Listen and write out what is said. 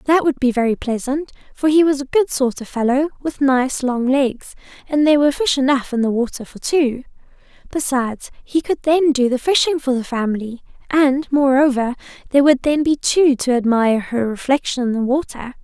That would be very pleasant, for he was a good sort of fellow, with nice long legs, and there were fish enough in the water for 2. Besides, he could then do the fishing for the family, and, moreover, there would then be 2 to admire her reflection in the water.